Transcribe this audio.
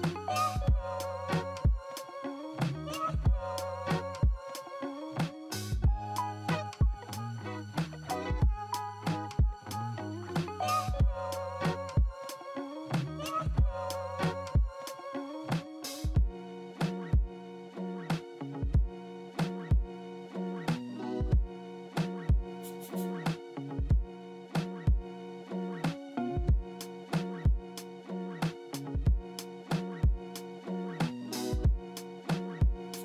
(no speech)